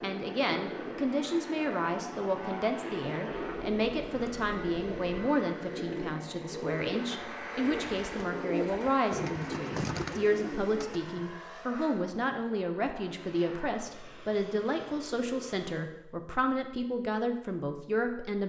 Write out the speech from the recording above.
And again, conditions may arise that will condense the air and make it for the time being weigh more than 15 pounds to the square inch, in which case the mercury will rise in the material. Years of public speaking, her home was not only a refuge for the oppressed, but a delightful social center where prominent people gathered from both Europe and